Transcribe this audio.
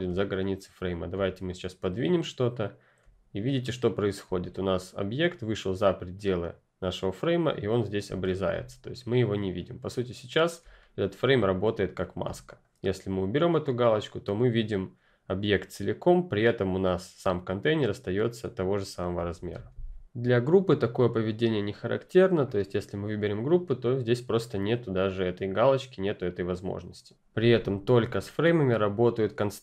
за границы фрейма. Давайте мы сейчас подвинем что-то. И видите, что происходит. У нас объект вышел за пределы нашего фрейма, и он здесь обрезается. То есть мы его не видим. По сути, сейчас этот фрейм работает как маска. Если мы уберем эту галочку, то мы видим объект целиком, при этом у нас сам контейнер остается того же самого размера. Для группы такое поведение не характерно, то есть если мы выберем группу, то здесь просто нету даже этой галочки, нету этой возможности. При этом только с фреймами работают конструкторы.